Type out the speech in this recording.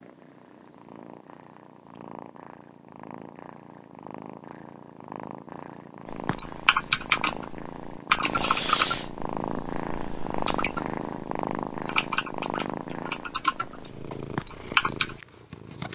(no speech)